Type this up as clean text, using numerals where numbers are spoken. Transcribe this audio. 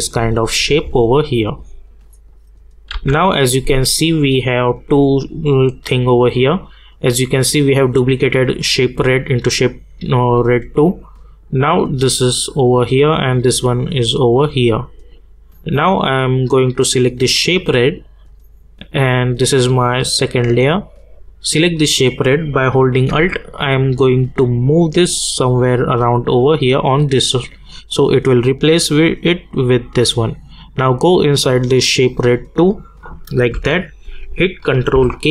kind of shape over here. Now as you can see, we have two thing over here. As you can see, we have duplicated shape red into shape red 2. Now this is over here and this one is over here. Now I am going to select the shape red, and this is my second layer. Select the shape red by holding Alt. I am going to move this somewhere around over here on this, so it will replace it with this one. Now go inside the shape red 2 like that, hit Ctrl K